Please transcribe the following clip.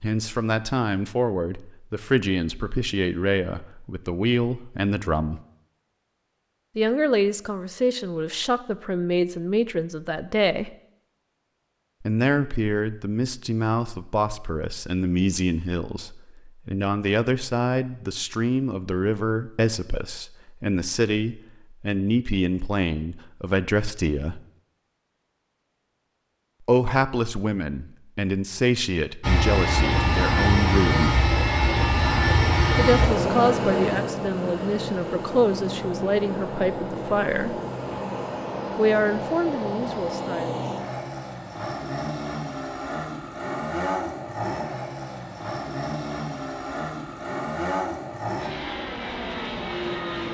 Hence from that time forward, the Phrygians propitiate Rhea with the wheel and the drum. The younger lady's conversation would have shocked the prim maids and matrons of that day. And there appeared the misty mouth of Bosporus and the Mysian hills, and on the other side the stream of the river Aesopus, and the city and Nepean plain of Adrestia. O hapless women, and insatiate in jealousy of their own ruin! The death was caused by the accidental ignition of her clothes as she was lighting her pipe at the fire. We are informed in the usual style.